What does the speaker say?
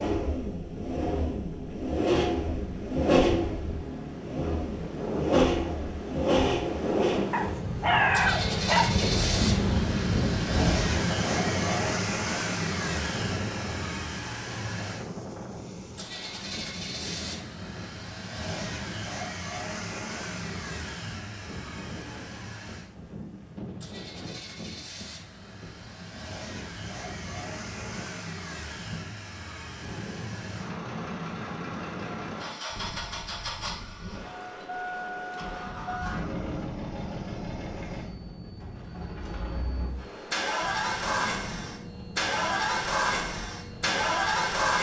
(no speech)